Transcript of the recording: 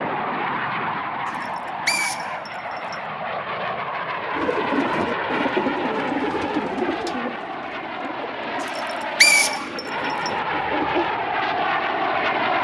(no speech)